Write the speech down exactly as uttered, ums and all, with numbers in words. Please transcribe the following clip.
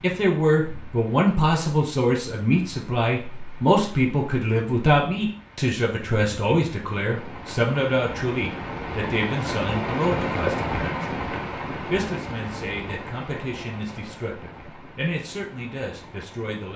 If there were but one possible source of meat supply, most people could live without meat. Jean-Baptiste always declare, some no doubt truly, that they have been selling below the cost of production. Businessmen say that competition is destructive, and it certainly does destroy the